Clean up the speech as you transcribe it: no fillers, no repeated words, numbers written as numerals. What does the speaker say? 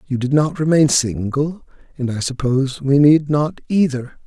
You did not remain single, and I suppose we need not either.